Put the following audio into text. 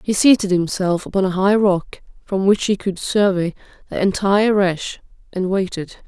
He seated himself upon a high rock, from which he could survey the entire Reche, and waited.